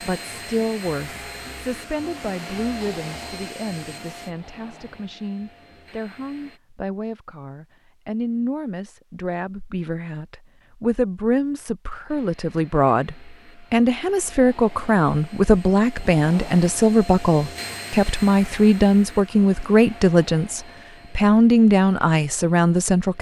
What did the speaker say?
but still worse. Suspended by blue ribbons to the end of this fantastic machine, there hung, by way of car, an enormous drab beaver hat, with a brim superlatively broad, and a hemispherical crown with a black band and a silver buckle, kept my 3 duns working with great diligence, pounding down ice around the central